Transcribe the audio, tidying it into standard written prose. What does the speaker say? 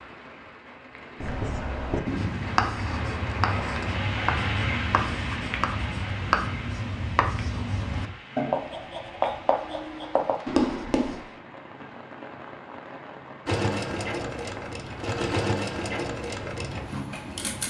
(no speech)